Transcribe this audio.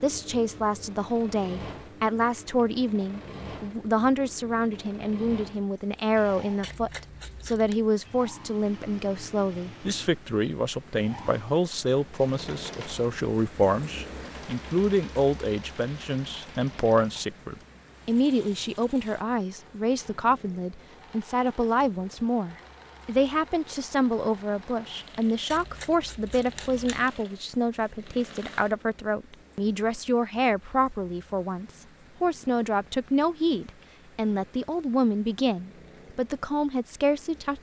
This chase lasted the whole day. At last, toward evening, the hunters surrounded him and wounded him with an arrow in the foot, so that he was forced to limp and go slowly. This victory was obtained by wholesale promises of social reforms, including old age pensions and poor and sick room. Immediately she opened her eyes, raised the coffin lid, and sat up alive once more. They happened to stumble over a bush, and the shock forced the bit of poisoned apple which Snowdrop had tasted out of her throat. "Me dress your hair properly for once." Poor Snowdrop took no heed, and let the old woman begin. But the comb had scarcely touched